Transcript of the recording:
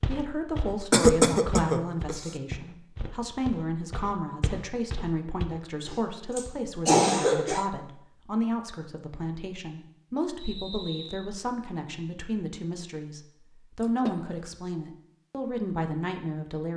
He had heard the whole story of the collateral investigation, how Spangler and his comrades had traced Henry Poindexter's horse to the place where the Indian had trotted, on the outskirts of the plantation. Most people believed there was some connection between the two mysteries, though no one could explain it. Still ridden by the nightmare of delirium,